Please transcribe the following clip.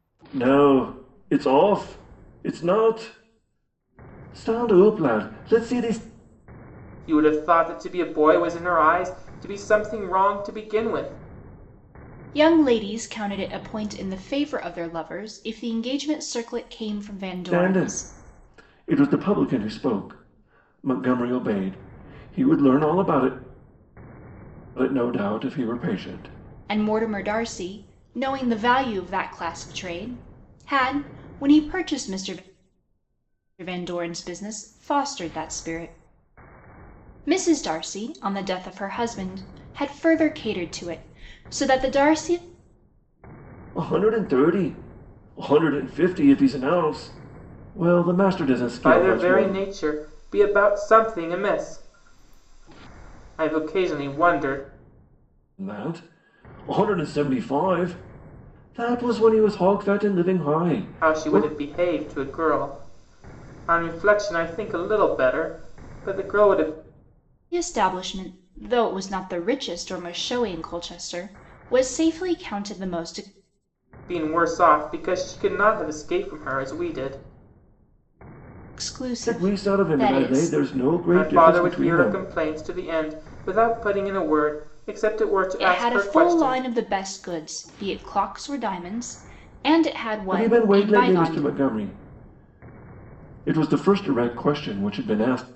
No, it's off. It's not. Stand up, lad. Let's see this. You would have thought that to be a boy was in her eyes to be something wrong to begin with. Young ladies counted it a point in the favor of their lovers if the engagement circlet came from Van Dorn's. It was the publican who spoke. Montgomery obeyed. He would learn all about it, but no doubt if he were patient. And Mortimer Darcy, knowing the value of that class of trade, had, when he purchased Mr. Van Dorn's business, fostered that spirit. Mrs. Darcy, on the death of her husband, had further catered to it, so that the Darcy... 130, 150 if he's an ounce. Well, the master doesn't scale. By their very nature, be about something amiss. I have occasionally wondered. That? 175? That was when he was hog-fat and living high. How she would have behaved to a girl. On reflection, I think a little better, but the girl would have... The establishment, though it was not the richest or most showy in Colchester, was safely counted the most... being worse off because she could not have escaped from her as we did. Exclusive. At least out of him and there's no great difference between them. My father would hear her complaints to the end without putting in a word, except it were to ask her questions. It had a full line of the best goods, be it clocks or diamonds, and it had one... Have you been waiting lately, Mr. Montgomery? It was the first direct question which had been asked.